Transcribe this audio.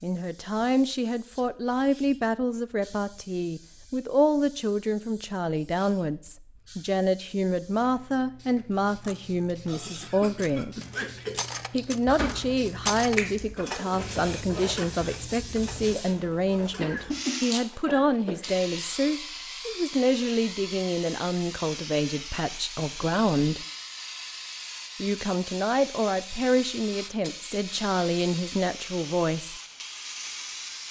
In her time she had fought lively battles of repartee with all the children from Charlie downwards. Janet humoured Martha, and Martha humoured Mrs Orgreave. He could not achieve highly difficult tasks under conditions of expectancy and derangement. He had put on his daily suit and was leisurely digging in an uncultivated patch of ground. "You come to-night, or I perish in the attempt," said Charlie in his natural voice.